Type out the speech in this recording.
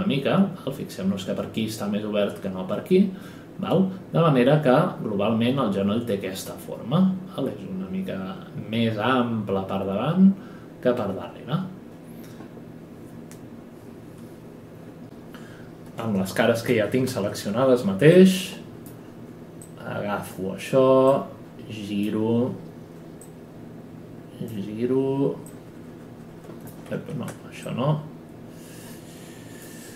una mica, fixem-nos que per aquí està més obert que no per aquí, de manera que globalment el genoll té aquesta forma, és una mica més ample per davant que per darrere. Amb les cares que ja tinc seleccionades mateix, agafo això, giro, no, això no,